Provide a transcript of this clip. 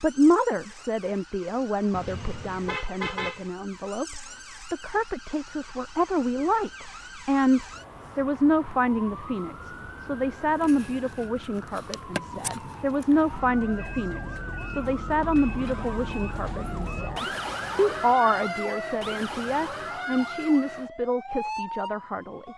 "But Mother," said Anthea, when Mother put down the pen to look in an envelope, "the carpet takes us wherever we like, and—" There was no finding the phoenix, so they sat on the beautiful wishing carpet instead. There was no finding the phoenix, so they sat on the beautiful wishing carpet instead. "You are a dear," said Anthea, and she and Mrs. Biddle kissed each other heartily.